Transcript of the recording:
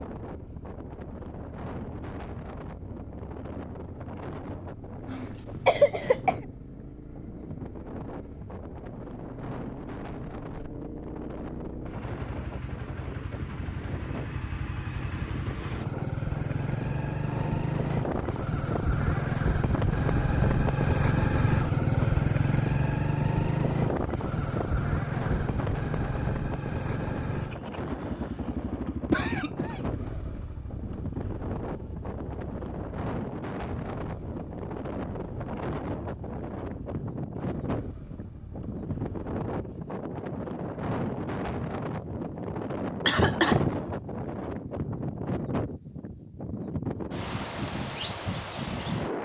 (no speech)